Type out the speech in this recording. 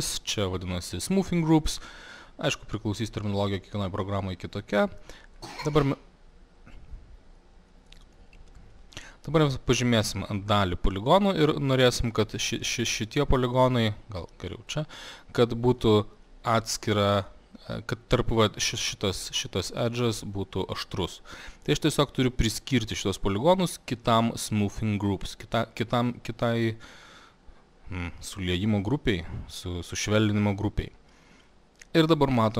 čia vadinasi smoothing groups. Aišku, priklausys terminologija kiekvienai programai kitokia. Dabar mes pažymėsim dalį poligonų ir norėsim, kad šitie poligonai, gal geriau čia, kad būtų atskira, kad tarp šitas edges būtų aštrus. Tai aš tiesiog turiu priskirti šitos poligonus kitam smoothing groups, kitai suliejimo grupiai, sušvelninimo grupiai. Ir dabar matom,